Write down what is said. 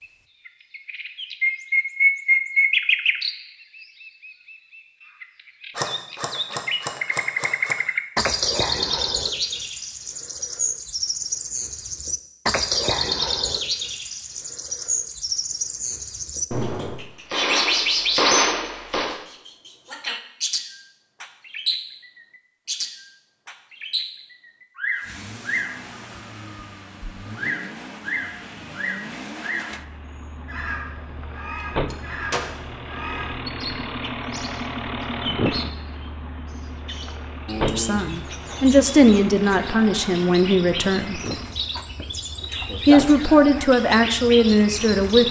Son, and Justinian did not punish him when he returned. He is reported to have actually administered a whip